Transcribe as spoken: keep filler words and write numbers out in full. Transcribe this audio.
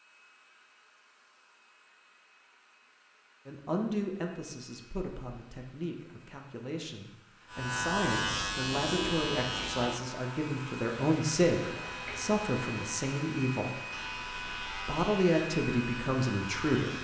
An undue emphasis is put upon the technique of calculation and science when laboratory exercises are given for their own sake suffer from the same evil. Bodily activity becomes an intruder,